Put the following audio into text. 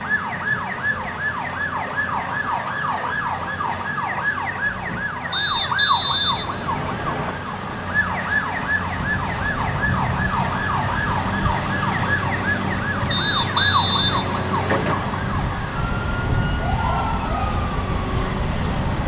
(no speech)